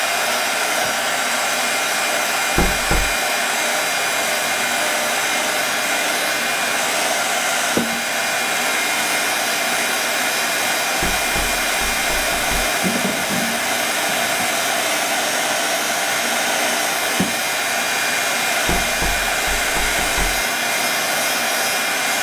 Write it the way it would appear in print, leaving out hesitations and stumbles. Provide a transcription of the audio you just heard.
(no speech)